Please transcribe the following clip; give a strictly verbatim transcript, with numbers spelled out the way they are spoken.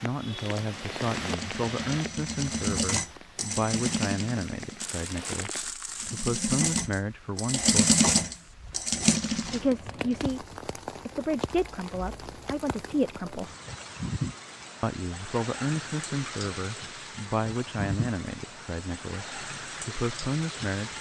Not until I have besought you with all the earnestness and fervor by which I am animated, cried Nicholas, to postpone this marriage for one short day. Because, you see, if the bridge did crumple up, I want to see it crumple. Besought you with all the earnestness and fervor by which I am animated, cried Nicholas, to postpone this marriage